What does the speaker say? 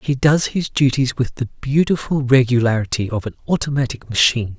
He does his duties with the beautiful regularity of an automatic machine.